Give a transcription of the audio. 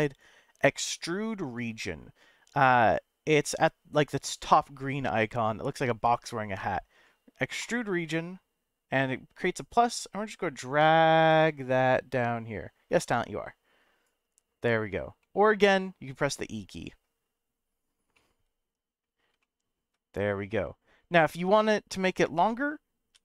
extrude region. It's at like the top green icon. It looks like a box wearing a hat. Extrude region, and it creates a plus. And we're just going to drag that down here. Yes, Talent, you are. There we go. Or again, you can press the E key. There we go. Now, if you want it to make it longer,